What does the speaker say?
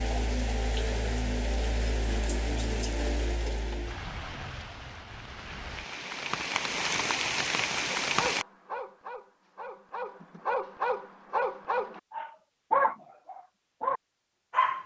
(no speech)